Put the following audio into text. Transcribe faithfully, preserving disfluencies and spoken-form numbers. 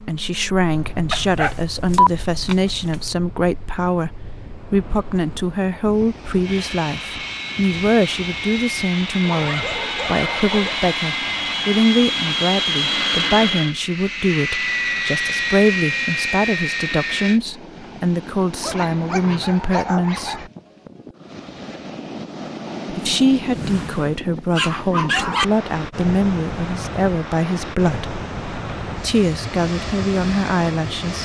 and she shrank and shuddered as under the fascination of some great power, repugnant to her whole previous life. Need were she would do the same tomorrow, by a crippled beggar, willingly and gladly, but by him she would do it, just as bravely, in spite of his deductions, and the cold slime of women's impertinence. If she had decoyed her brother Horn to blot out the memory of his error by his blood, tears gathered heavy on her eyelashes.